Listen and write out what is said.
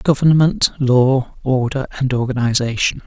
government, law, order and organisation.